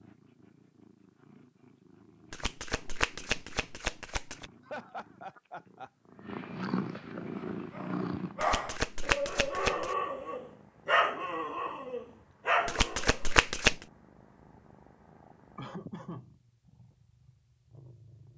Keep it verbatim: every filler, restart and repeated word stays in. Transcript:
(no speech)